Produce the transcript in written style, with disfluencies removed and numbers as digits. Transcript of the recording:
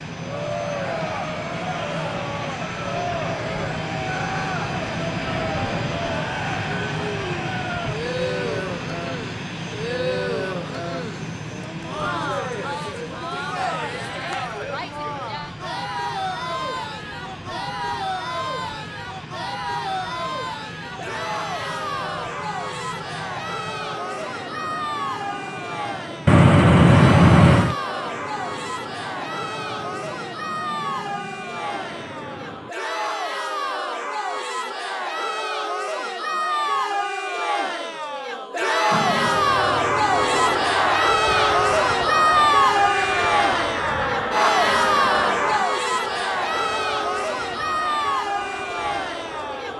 (no speech)